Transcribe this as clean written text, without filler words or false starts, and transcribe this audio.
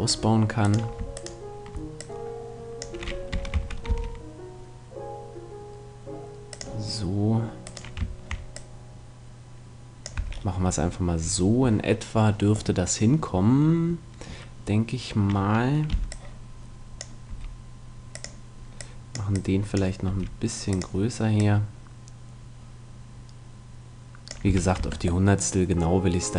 ausbauen kann. So. Machen wir es einfach mal so. In etwa dürfte das hinkommen, denke ich mal. Machen den vielleicht noch ein bisschen größer her. Wie gesagt, auf die Hundertstel genau will ich es